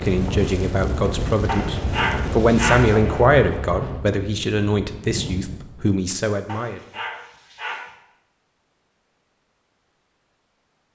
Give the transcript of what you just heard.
in judging about God's providence. For when Samuel inquired of God whether he should anoint this youth whom he so admired,